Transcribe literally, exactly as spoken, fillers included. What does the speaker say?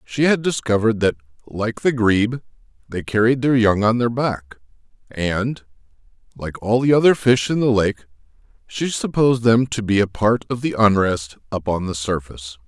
She had discovered that, like the grebe, they carried their young on their back, and, like all the other fish in the lake, she supposed them to be a part of the unrest up on the surface.